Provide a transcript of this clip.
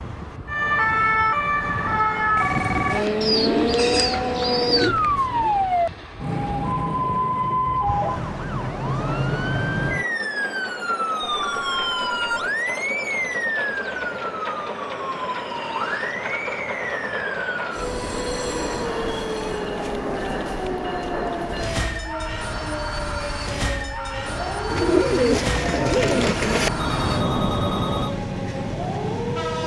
(no speech)